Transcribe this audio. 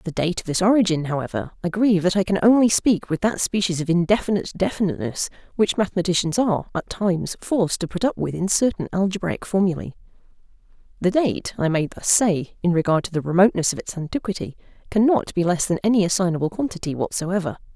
The date of this origin, however, I grieve that I can only speak with that species of indefinite definiteness which mathematicians are, at times, forced to put up with in certain algebraic formulae. The date, I may thus say, in regard to the remoteness of its antiquity, cannot be less than any assignable quantity whatsoever,